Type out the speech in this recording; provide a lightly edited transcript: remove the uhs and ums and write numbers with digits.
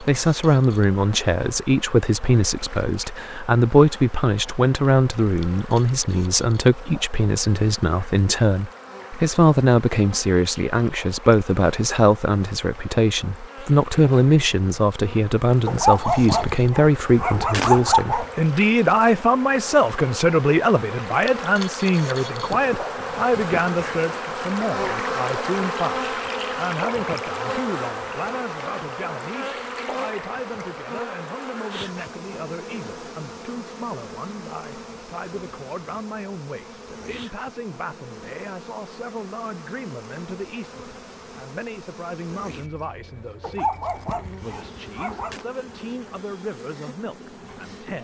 They sat around the room on chairs, each with his penis exposed, and the boy to be punished went around the room on his knees and took each penis into his mouth in turn. His father now became seriously anxious both about his health and his reputation. The nocturnal emissions after he had abandoned self-abuse became very frequent and exhausting. Indeed, I found myself considerably elevated by it, and seeing everything quiet, I began to search for more, which I soon found. And having cut down 2 large bladders about a gallon each, I tied them together and hung them over the neck of the other eagle, and the 2 smaller ones I tied with a cord round my own waist. In passing Baffin Bay, I saw several large Greenlandmen to the eastward, and many surprising mountains of ice in those seas. With this cheese, 17 other rivers of milk, and 10